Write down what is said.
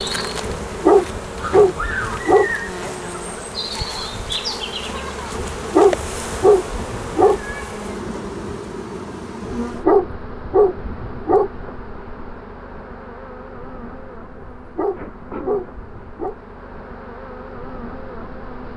(no speech)